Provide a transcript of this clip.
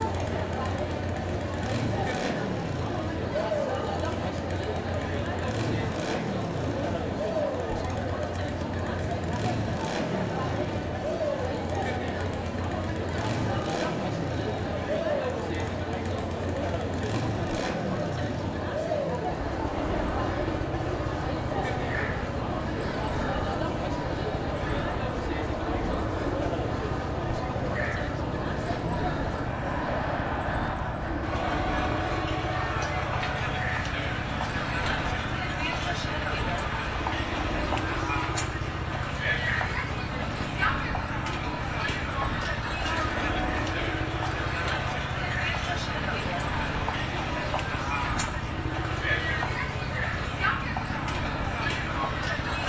(no speech)